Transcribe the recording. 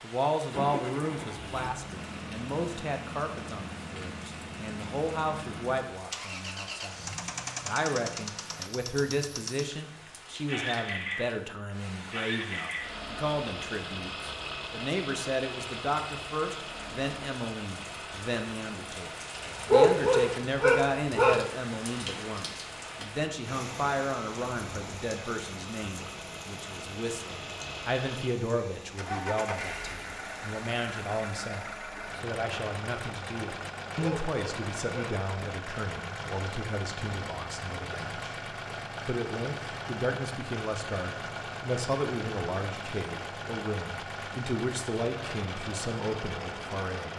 The walls of all the rooms was plastered, and most had carpets on the floors, and the whole house was whitewashed on the outside. And I reckon that with her disposition, she was having a better time in the graveyard. We called them tributes. The neighbor said it was the doctor first, then Emmeline, then the undertaker. The undertaker never got in ahead of Emmeline but once. And then she hung fire on a rhyme for the dead person's name, which was whistling. Ivan Fyodorovich will be well by that time, and will manage it all himself, so that I shall have nothing to do with it. Only twice did he set me down at a turning, while we took out his tuning box and made a dash. But at length, the darkness became less dark, and I saw that we were in a large cave, or room, into which the light came through some opening at the far end.